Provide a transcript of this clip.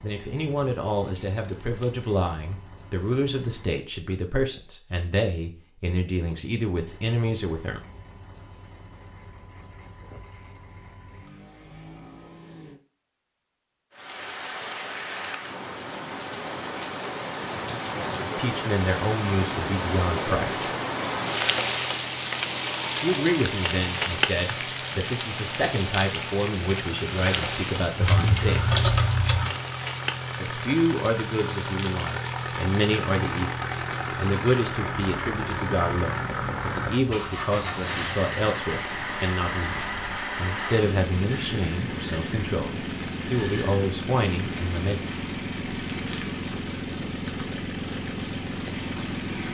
that if any one at all is to have the privilege of lying, the rulers of the state should be the persons, and they, in their dealings either with enemies or with their own. Teach men their own use to be beyond price. You agree with me then, I said, that this is the second type of form in which we should write and speak about divine things. That few are the goods of human life, and many are the evils, and the good is to be attributed to God alone, but the evils to causes them to be sought elsewhere, and not in Him. And instead of having any shame or self-control, he will be always whining and lamenting.